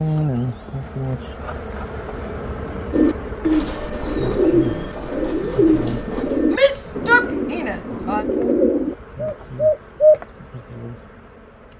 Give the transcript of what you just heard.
Mr. Penis.